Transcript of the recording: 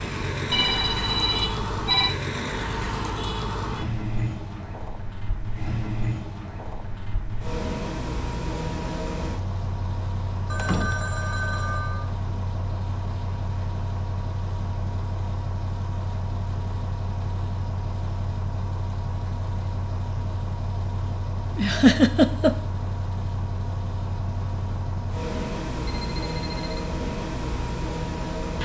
(no speech)